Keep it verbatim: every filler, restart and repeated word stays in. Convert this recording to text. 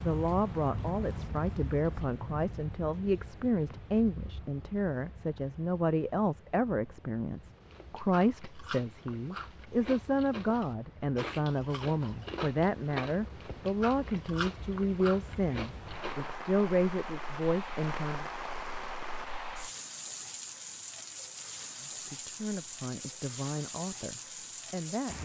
The law brought all its fright to bear upon Christ until he experienced anguish and terror such as nobody else ever experienced. Christ, says he, is the Son of God and the Son of a woman. For that matter, the law continues to reveal sin. It still raises its voice in condemnation to turn upon its divine author, and that